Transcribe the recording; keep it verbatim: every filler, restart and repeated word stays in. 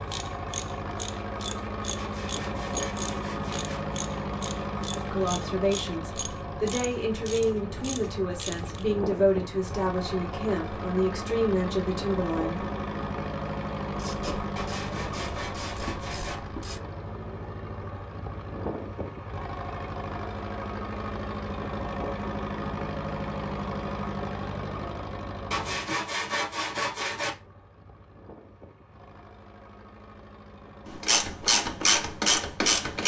Practical observations. The day intervening between the two ascents being devoted to establishing a camp on the extreme edge of the timberline.